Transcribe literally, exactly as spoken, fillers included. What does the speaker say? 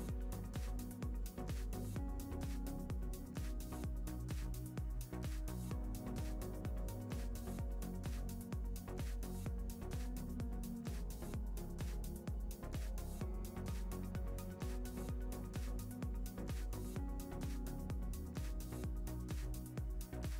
(no speech)